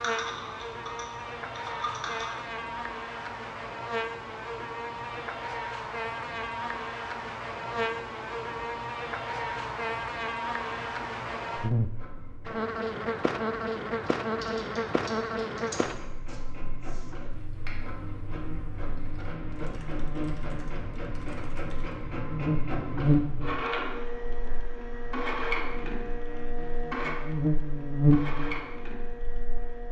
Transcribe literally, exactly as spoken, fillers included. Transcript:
(no speech)